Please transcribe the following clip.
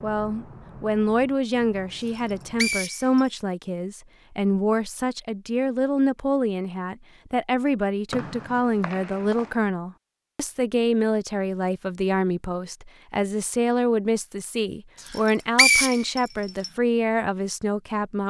Well, when Lloyd was younger, she had a temper so much like his, and wore such a dear little Napoleon hat that everybody took to calling her the Little Colonel. Missed the gay military life of the army post, as the sailor would miss the sea, or an alpine shepherd the free air of his snow-capped mountains.